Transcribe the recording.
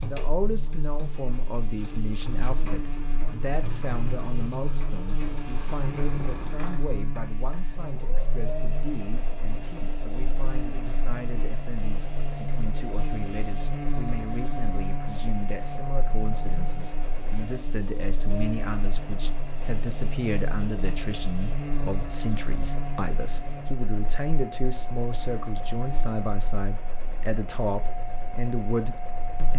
the oldest known form of the Phoenician alphabet, that found on the milestone, we find it in the same way, but one side expressed D and T. But we find decided affinities between 2 or 3 letters. We may reasonably presume that similar coincidences existed as to many others which have disappeared under the attrition of centuries. By this, he would retain the 2 small circles joined side by side at the top, and would